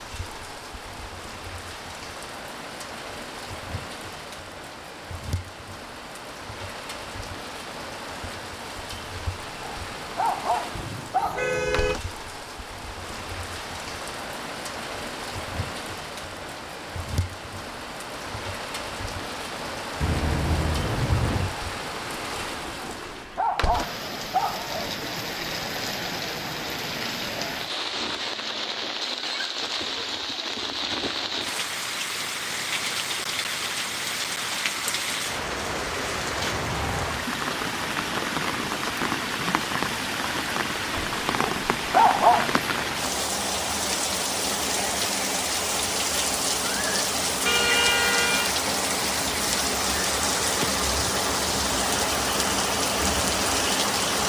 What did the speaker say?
(no speech)